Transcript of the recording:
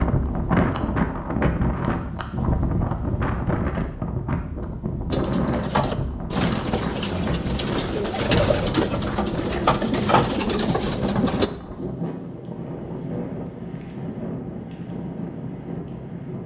(no speech)